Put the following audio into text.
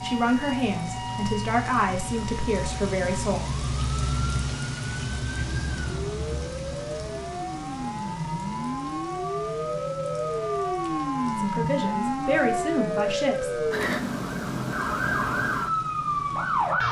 She wrung her hands, and his dark eyes seemed to pierce her very soul. Some provisions, very soon, by ships.